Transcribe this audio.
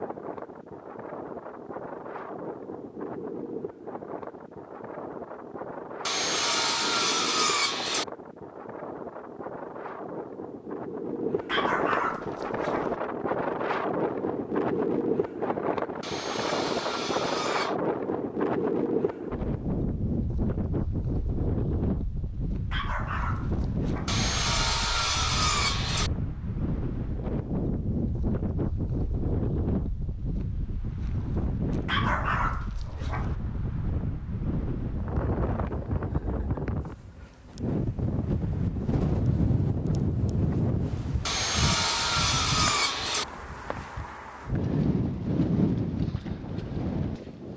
(no speech)